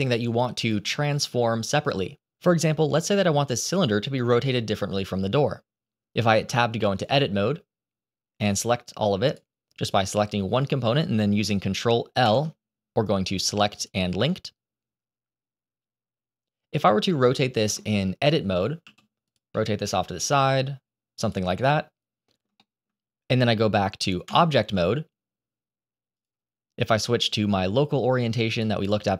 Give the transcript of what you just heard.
that you want to transform separately. For example, let's say that I want this cylinder to be rotated differently from the door. If I hit tab to go into edit mode and select all of it, just by selecting one component and then using Control-L, or going to select and linked. If I were to rotate this in edit mode, rotate this off to the side, something like that, and then I go back to object mode, if I switch to my local orientation that we looked at